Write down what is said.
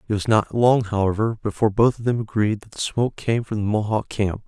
It was not long, however, before both of them agreed that the smoke came from the Mohawk camp.